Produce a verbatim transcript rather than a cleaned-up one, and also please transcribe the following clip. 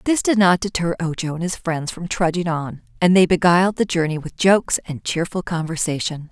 This did not deter Ojo and his friends from trudging on, and they beguiled the journey with jokes and cheerful conversation.